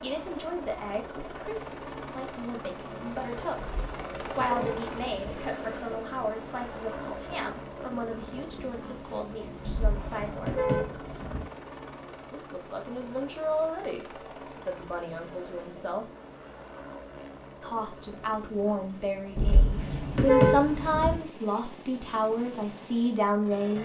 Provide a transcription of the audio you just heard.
Edith enjoyed the egg with crisp slices of bacon and buttered toast, while the neat maid cut for Colonel Howard slices of cold ham from one of the huge joints of cold meat which stood on the sideboard. "This looks like an adventure already," said the bunny uncle to himself. "Tossed of outworn berry hay, when sometime lofty towers I see down range,